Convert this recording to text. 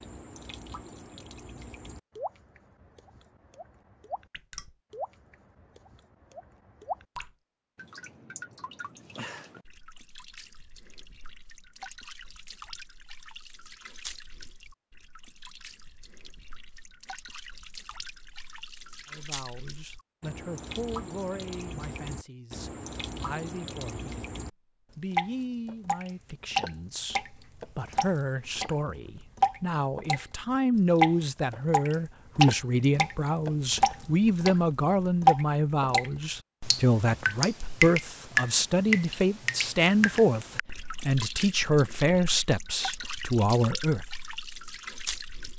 vows, let her full glory my fancies hie before ye. Be ye my fictions, but her story. Now if Time knows that her, whose radiant brows weave them a garland of my vows, till that ripe birth of studied fate stand forth and teach her fair steps to our earth.